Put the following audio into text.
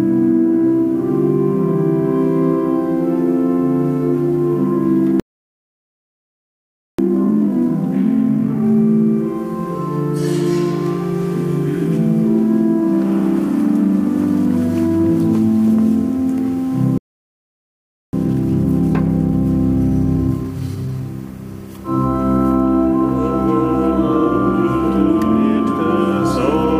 (no speech)